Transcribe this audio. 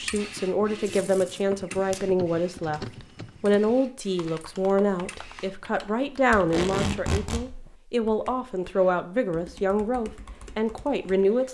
shoots in order to give them a chance of ripening what is left. When an old tea looks worn out, if cut right down in March or April, it will often throw out vigorous young growth and quite renew its